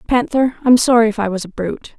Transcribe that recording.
Panther, I'm sorry if I was a brute.